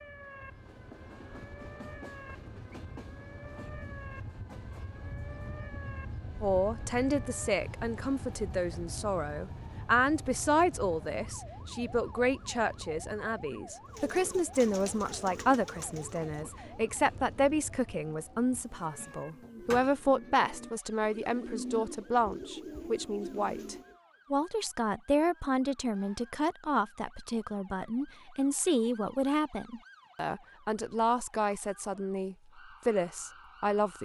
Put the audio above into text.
Or tended the sick and comforted those in sorrow. And besides all this, she built great churches and abbeys. The Christmas dinner was much like other Christmas dinners, except that Debbie's cooking was unsurpassable. Whoever fought best was to marry the Emperor's daughter Blanche, which means white. Walter Scott thereupon determined to cut off that particular button and see what would happen. And at last Guy said suddenly, "Phyllis, I love thee."